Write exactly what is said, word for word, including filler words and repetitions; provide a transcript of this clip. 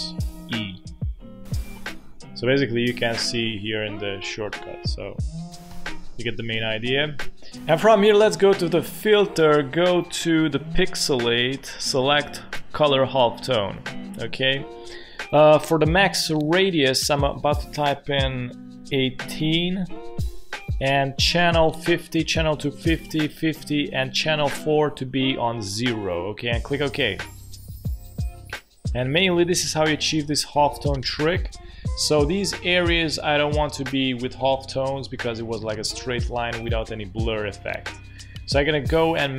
E. So basically you can see here in the shortcut, so you get the main idea. And from here let's go to the filter, go to the pixelate, select color halftone. Okay, uh, for the max radius I'm about to type in eighteen, and channel fifty, channel to fifty, fifty, and channel four to be on zero. Okay, and click OK. And mainly this is how you achieve this halftone trick. So these areas I don't want to be with halftones because it was like a straight line without any blur effect. So I'm gonna go and